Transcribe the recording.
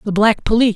The Black Police.